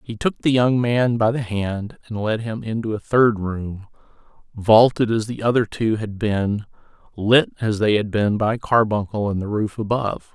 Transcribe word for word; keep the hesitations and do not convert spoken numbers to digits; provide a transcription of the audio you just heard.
He took the young man by the hand and led him into a third room, vaulted as the other two had been, lit as they had been by carbuncle in the roof above.